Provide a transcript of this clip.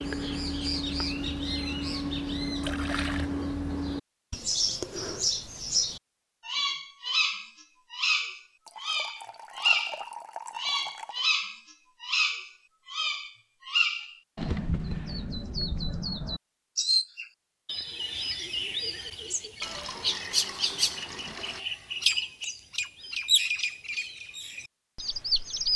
(no speech)